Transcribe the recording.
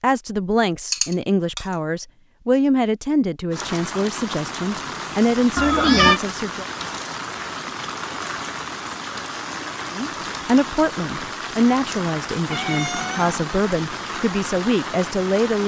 As to the blanks in the English powers, William had attended to his Chancellor's suggestion and had inserted the names of Sir John and of Portland, a naturalized Englishman. House of Bourbon could be so weak as to lay the